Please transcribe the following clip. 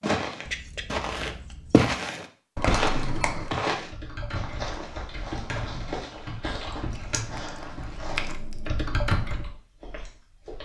(no speech)